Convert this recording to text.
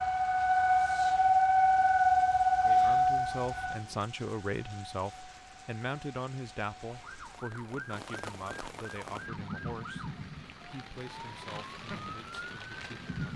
He armed himself, and Sancho arrayed himself, and mounted on his Dapple, for he would not give them up, though they offered him a horse. He placed himself in the midst of the troop.